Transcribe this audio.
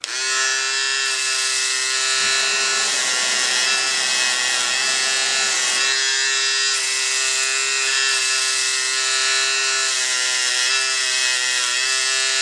(no speech)